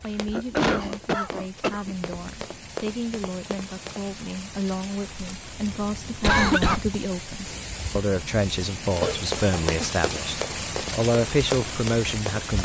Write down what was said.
I immediately went to the very cabin door, taking the lieutenant that called me along with me, and caused the cabin door to be opened. The order of trenches and forts was firmly established. Although official promotion had come